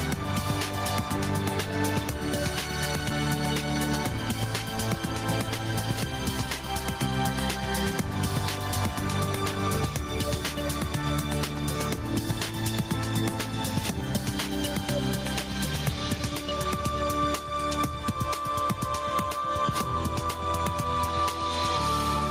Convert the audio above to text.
(no speech)